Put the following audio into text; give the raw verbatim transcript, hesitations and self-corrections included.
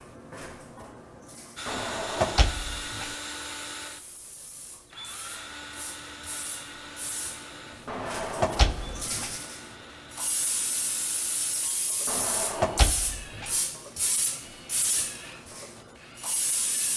(no speech)